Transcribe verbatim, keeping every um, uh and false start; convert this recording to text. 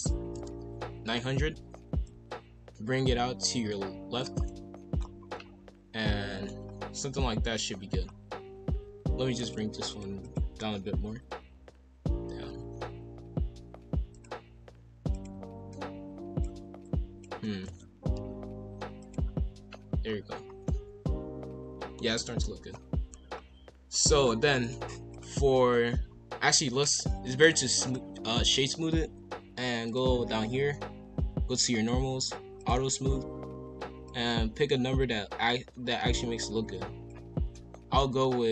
nine hundred. Bring it out to your left, and something like that should be good. Let me just bring this one down a bit more. Down. Hmm. There you go. Yeah, it's starting to look good. So then, for actually, let's. It's better to smooth, uh, shade smooth it and go down here. Go to your normals, auto smooth, and pick a number that I that actually makes it look good. I'll go with